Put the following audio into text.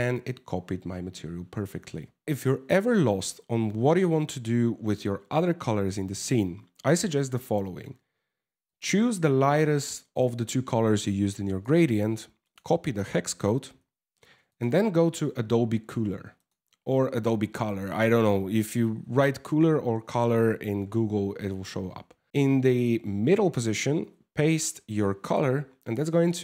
and it copied my material perfectly. If you're ever lost on what you want to do with your other colors in the scene, I suggest the following. Choose the lightest of the two colors you used in your gradient, copy the hex code, and then go to Adobe Cooler or Adobe Color. I don't know, if you write Cooler or Color in Google, it will show up. In the middle position, paste your color, and that's going